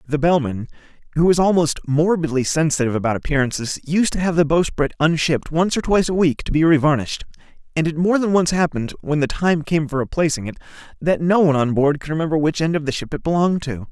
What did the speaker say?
The bellman, who was almost morbidly sensitive about appearances, used to have the bowsprit unshipped once or twice a week to be revarnished, and it more than once happened, when the time came for replacing it, that no one on board could remember which end of the ship it belonged to.